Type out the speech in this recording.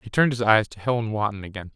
He turned his eyes to Helen Wotton again.